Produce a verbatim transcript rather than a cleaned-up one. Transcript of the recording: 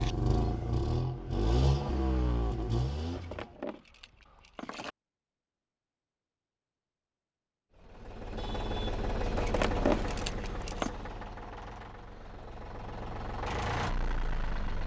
(no speech)